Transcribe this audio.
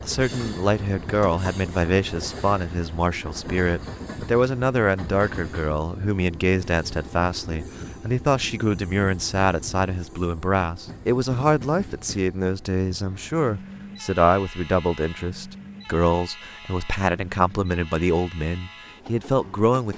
A certain light-haired girl had made Vivacious fond of his martial spirit, but there was another and darker girl whom he had gazed at steadfastly, and he thought she grew demure and sad at sight of his blue and brass. "It was a hard life at sea in those days, I'm sure," said I with redoubled interest. Girls, and was patted and complimented by the old men. He had felt growing with